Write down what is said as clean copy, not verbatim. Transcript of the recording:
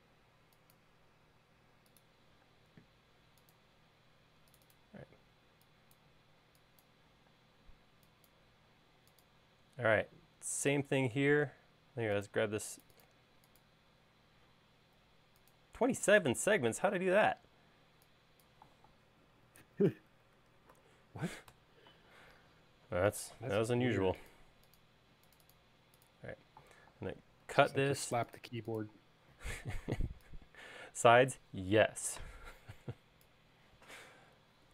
All right, same thing here. Here, let's grab this. 27 segments, how'd I do that? What? That was unusual. Weird. All right, I'm gonna cut this. Slap the keyboard. Sides, yes.